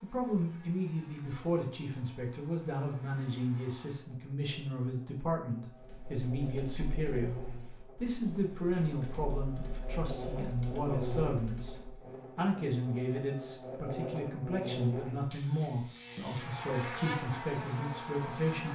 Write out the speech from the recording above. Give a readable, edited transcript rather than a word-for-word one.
The problem immediately before the Chief Inspector was that of managing the Assistant Commissioner of his department, his immediate superior. This is the perennial problem of trusting and loyal servants. Anarchism gave it its particular complexion, but nothing more. The officer of Chief Inspector with its reputation